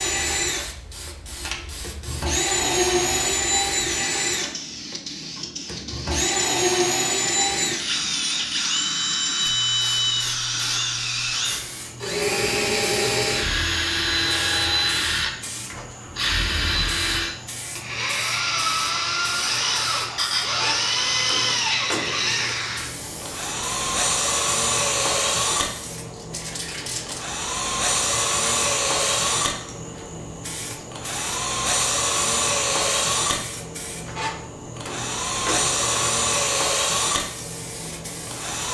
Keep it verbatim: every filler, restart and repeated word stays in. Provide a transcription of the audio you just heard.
(no speech)